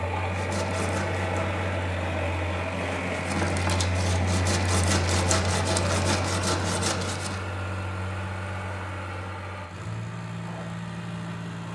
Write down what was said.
(no speech)